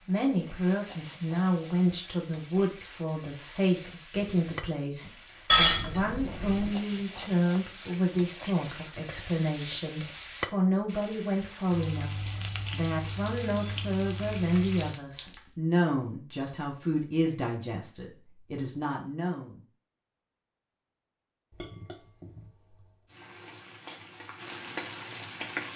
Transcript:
Many persons now went to the wood for the sake of getting the place, but one only returned with this sort of explanation, for nobody went far enough. They had one not further than the others. Known just how food is digested. It is not known.